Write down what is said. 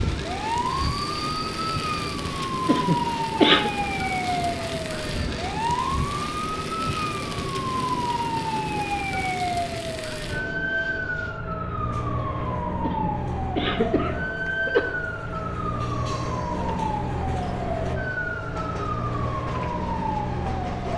(no speech)